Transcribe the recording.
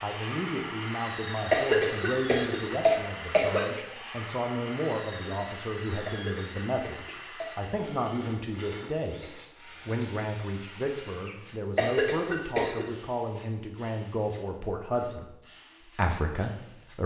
I immediately mounted my horse and rode in the direction of the charge, and saw no more of the officer who had delivered the message. I think not even to this day. When Grant reached Vicksburg, there was no further talk of recalling him to Grand Gulf or Port Hudson. Africa,